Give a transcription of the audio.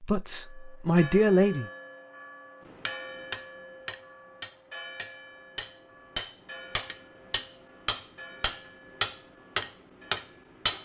But, my dear lady,